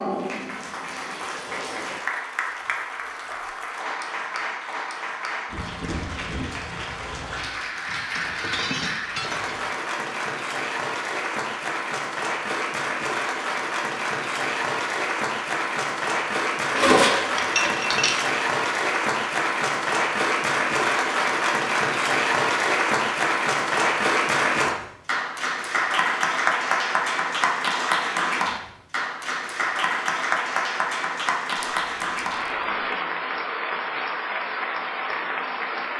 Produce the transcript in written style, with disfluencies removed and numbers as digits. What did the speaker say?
(no speech)